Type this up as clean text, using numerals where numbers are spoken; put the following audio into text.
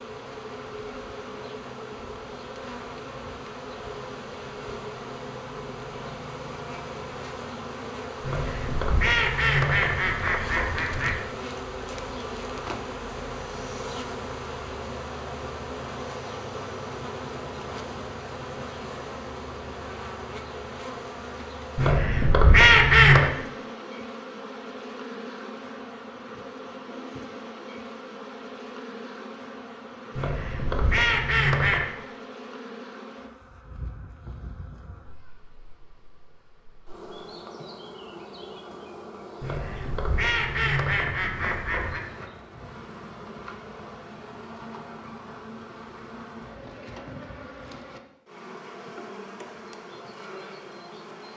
(no speech)